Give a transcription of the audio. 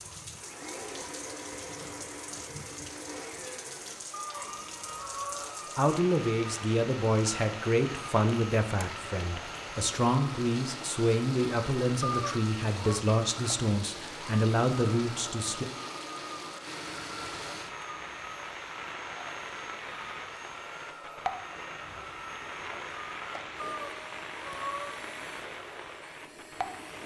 Out in the waves, the other boys had great fun with their fat friend. A strong breeze swaying the upper limbs of the tree had dislodged the stones and allowed the roots to slip.